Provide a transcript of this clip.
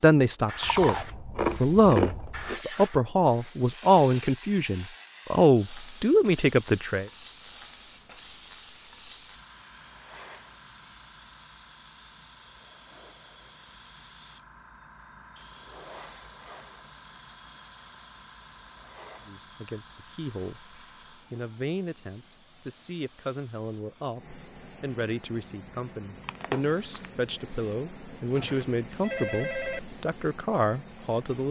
Then they stopped short, for lo! the upper hall was all in confusion. "Oh, do let me take up the tray." Against the keyhole, in a vain attempt to see if Cousin Helen were up and ready to receive company. The nurse fetched a pillow, and when she was made comfortable, Dr. Carr called to the